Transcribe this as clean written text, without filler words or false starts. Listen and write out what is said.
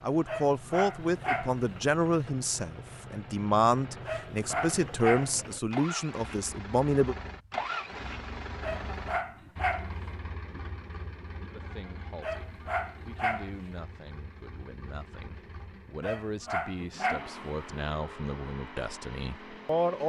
I would call forthwith upon the General himself and demand in explicit terms a solution of this abominable thing halted. We can do nothing, Goodwin, nothing. Whatever is to be steps forth now from the womb of destiny.